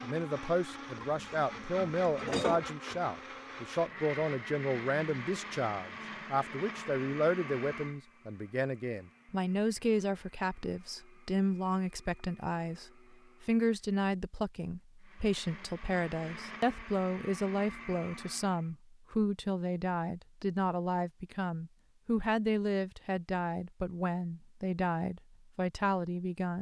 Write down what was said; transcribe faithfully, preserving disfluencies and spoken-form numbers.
Men of the post had rushed out pell-mell at a sergeant's shout. The shot brought on a general random discharge, after which they reloaded their weapons and began again. My nosegays are for captives, dim, long, expectant eyes. Fingers denied the plucking, patient till paradise. Death blow is a life blow to some, who, till they died, did not alive become, who, had they lived, had died, but when they died, vitality begun.